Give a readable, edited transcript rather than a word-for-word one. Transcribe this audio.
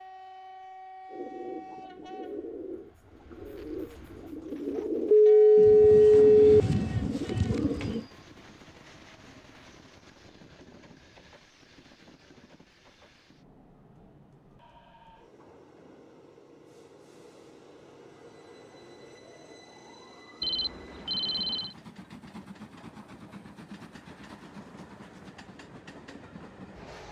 (no speech)